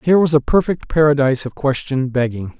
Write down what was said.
Here was a perfect paradise of question begging.